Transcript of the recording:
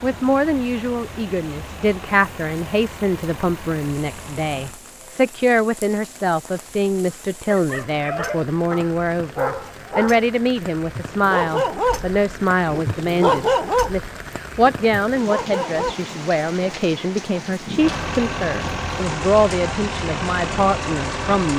With more than usual eagerness did Catherine hasten to the pump room the next day, secure within herself of seeing Mr. Tilney there before the morning were over, and ready to meet him with a smile, but no smile was demanded. What gown and what headdress she should wear on the occasion became her chief concern, to withdraw the attention of my partners from